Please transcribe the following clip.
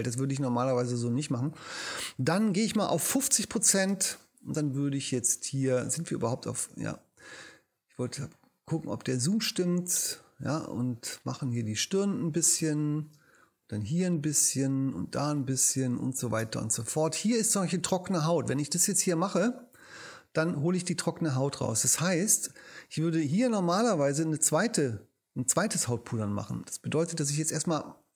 Das würde ich normalerweise so nicht machen. Dann gehe ich mal auf 50% und dann würde ich jetzt hier, sind wir überhaupt auf, ja, ich wollte gucken, ob der Zoom stimmt, ja, und machen hier die Stirn ein bisschen, dann hier ein bisschen und da ein bisschen und so weiter und so fort. Hier ist solche trockene Haut. Wenn ich das jetzt hier mache, dann hole ich die trockene Haut raus. Das heißt, ich würde hier normalerweise ein zweites Hautpudern machen. Das bedeutet, dass ich jetzt erstmal